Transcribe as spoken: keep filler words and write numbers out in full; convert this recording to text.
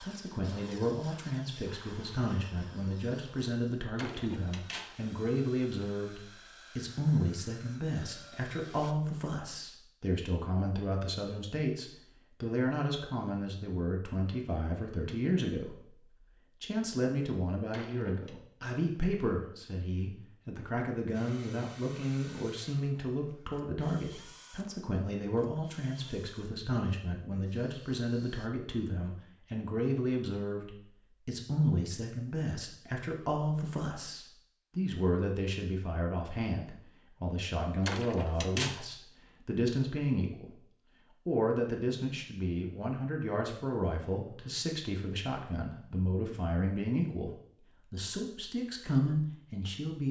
Consequently, they were all transfixed with astonishment when the judge presented the target to them, and gravely observed, "It's only second best, after all the fuss." They are still common throughout the Southern States, though they are not as common as they were twenty-five or thirty years ago. Chance led me to one about a year ago. "I've eat paper," said he, at the crack of the gun, without looking or seeming to look toward the target. Consequently, they were all transfixed with astonishment when the judge presented the target to them, and gravely observed, "It's only second best, after all the fuss." These were that they should be fired offhand, while the shotguns were allowed a rest, the distance being equal; or that the distance should be one hundred yards for a rifle to sixty for the shotgun, the mode of firing being equal. "The soap stick's coming, and she'll be